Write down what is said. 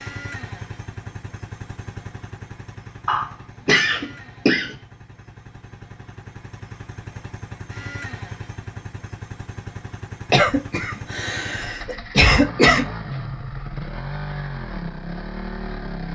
(no speech)